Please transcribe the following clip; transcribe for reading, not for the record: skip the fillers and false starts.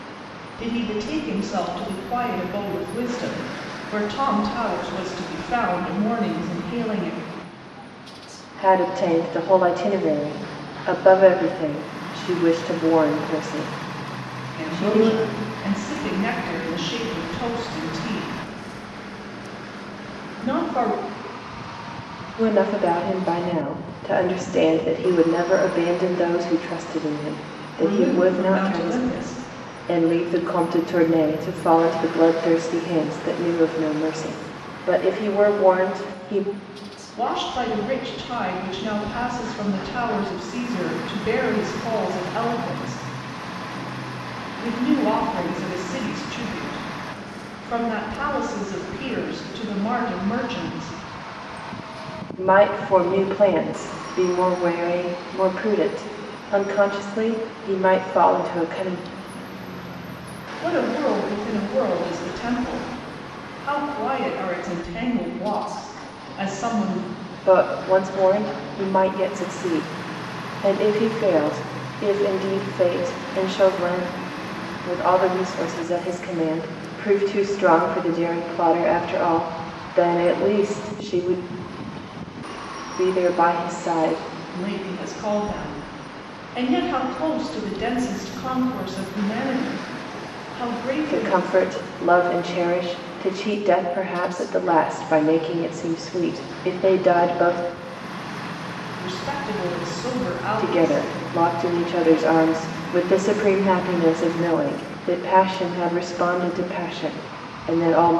Did he betake himself to the quiet abode of wisdom, where Tom Towers was to be found of mornings and hailing him? Had obtained the whole itinerary. Above everything, she wished to warn Percy. Ambrosia, and sipping nectar in the shape of toast and tea. Not far. Knew enough about him by now to understand that he would never abandon those who trusted in him, that he would not turn his back and leave the Comte de Tournay to fall into the bloodthirsty hands that knew of no mercy. But if he were warned, he... Washed by the rich tide which now passes from the towers of Caesar to Barry's falls of eloquence, with new offerings of a city's tribute, from that palaces of peers to the mart of merchants, might for new plans be more wary, more prudent. Unconsciously, he might fall into a cunning. What a world within a world is the temple. How quiet are its entangled walks, as someone... But once warned, he might yet succeed. And if he failed, if indeed fate and Chauvelin, with all the resources at his command, proved too strong for the daring plotter after all, then at least she would be there by his side. Lady has called them. And yet how close to the densest concourse of humanity. How great to comfort, love, and cherish, to cheat death perhaps at the last by making it seem sweet, if they died both respectable and sober together, locked in each other's arms, with the supreme happiness of knowing that passion had responded to passion, and that all